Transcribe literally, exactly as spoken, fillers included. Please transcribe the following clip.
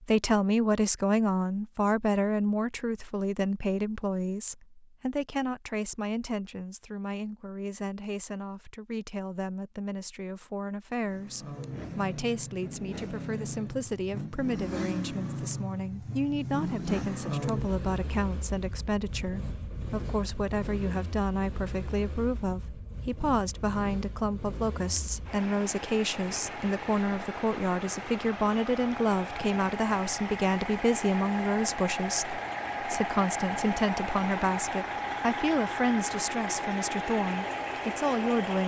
They tell me what is going on far better and more truthfully than paid employees, and they cannot trace my intentions through my inquiries and hasten off to retail them at the Ministry of Foreign Affairs. My taste leads me to prefer the simplicity of primitive arrangements this morning. You need not have taken such trouble about accounts and expenditure. Of course, whatever you have done I perfectly approve of." He paused behind a clump of locusts and rose acacias in the corner of the courtyard as a figure bonneted and gloved came out of the house and began to be busy among the rose bushes. Said Constance, intent upon her basket. "I feel a friend's distress for Mister Thorn. It's all your doing,